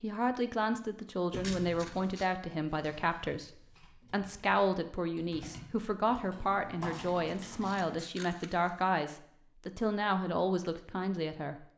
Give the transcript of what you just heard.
He hardly glanced at the children when they were pointed out to him by their captors, and scowled at poor Eunice, who forgot her part in her joy and smiled as she met the dark eyes that till now had always looked kindly at her.